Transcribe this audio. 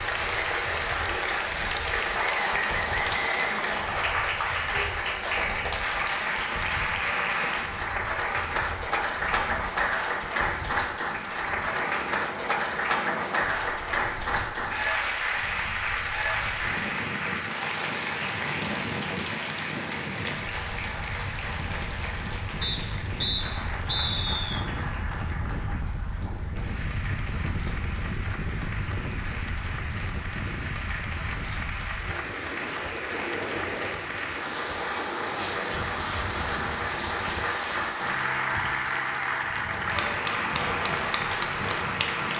(no speech)